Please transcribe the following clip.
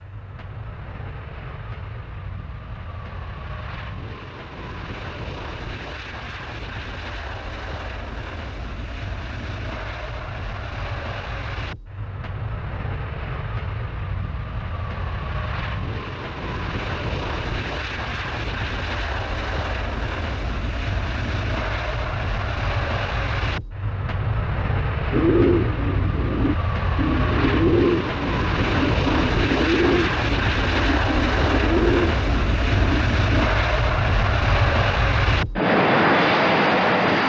(no speech)